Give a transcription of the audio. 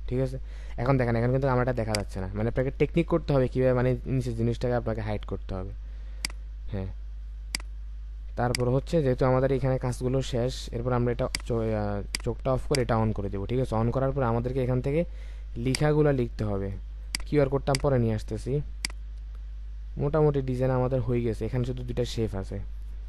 ঠিক আছে। এখন দেখেন এখানে কিন্তু আমারটা দেখা যাচ্ছে না, মানে আপনাকে টেকনিক করতে হবে কীভাবে মানে নিচের জিনিসটাকে আপনাকে হাইড করতে হবে। হ্যাঁ, তারপর হচ্ছে যেহেতু আমাদের এখানে কাজগুলো শেষ, এরপর আমরা এটা চোখটা অফ করে এটা অন করে দেবো। ঠিক আছে, অন করার পর আমাদেরকে এখান থেকে লেখাগুলো লিখতে হবে। কিউআর কোডটা পরে নিয়ে আসতেছি। মোটামুটি ডিজাইন আমাদের হয়ে গেছে, এখানে শুধু 2টা শেপ আছে।